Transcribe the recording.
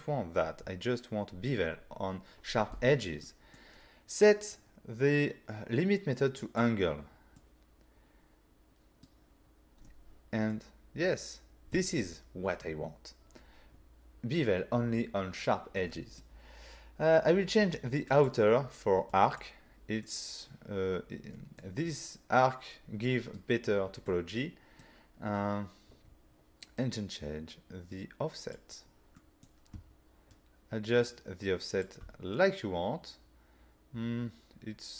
want that. I just want bevel on sharp edges. Set the limit method to angle. And yes, this is what I want. Bevel only on sharp edges. I will change the outer for arc. It's this arc give better topology, and then change the offset. Adjust the offset like you want. It's